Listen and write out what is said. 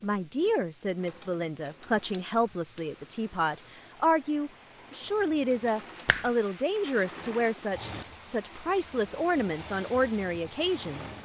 "My dear," said Miss Belinda, clutching helplessly at the teapot, surely it is a little dangerous to wear such priceless ornaments on ordinary occasions."